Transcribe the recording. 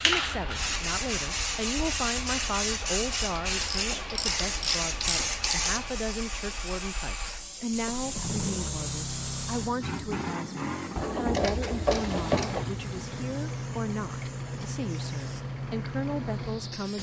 Come at 7, not later, and you will find my father's old jar replenished with the best broadcup and half a dozen churchwarden pipes. And now, continued Barbara, I want you to advise me. Had I better inform mamma that Richard is here or not? I see you, sir." And Colonel Becky's